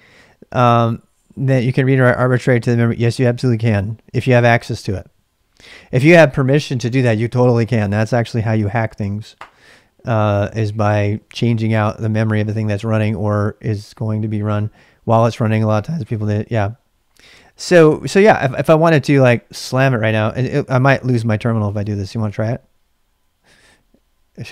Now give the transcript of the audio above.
that you can read or arbitrate to the member. Yes, you absolutely can, if you have access to it. If you have permission to do that, you totally can. That's actually how you hack things, is by changing out the memory of the thing that's running or is going to be run while it's running. A lot of times people did, yeah. So yeah, if I wanted to like slam it right now, and I might lose my terminal if I do this. You want to try it?